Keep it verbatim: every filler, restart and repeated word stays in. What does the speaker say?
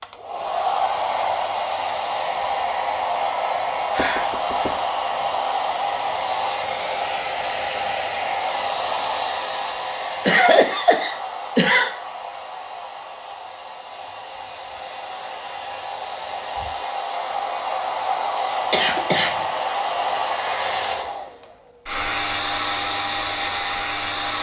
(no speech)